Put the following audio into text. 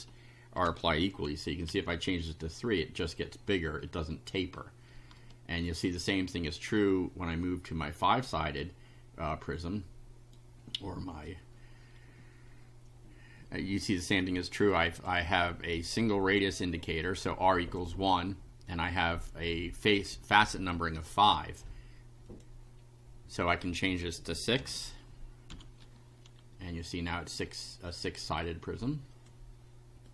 are applied equally. So you can see if I change it to 3, it just gets bigger. It doesn't taper. And you'll see the same thing is true when I move to my 5-sided prism, or my. You see the same thing is true. I have a single radius indicator, so r equals 1, and I have a facet numbering of 5. So I can change this to 6, and you see now it's a 6-sided prism.